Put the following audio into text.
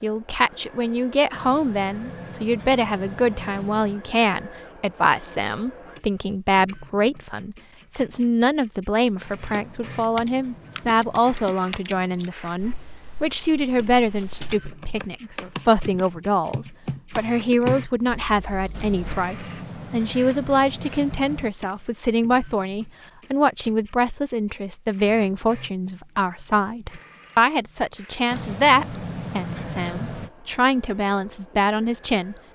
You'll catch it when you get home then, so you'd better have a good time while you can, advised Sam, thinking Bab great fun, since none of the blame of her pranks would fall on him. Bab also longed to join in the fun, which suited her better than stupid picnics or fussing over dolls, but her heroes would not have her at any price, and she was obliged to content herself with sitting by Thorny and watching with breathless interest the varying fortunes of our side. "If I had such a chance as that," answered Sam, trying to balance his bat on his chin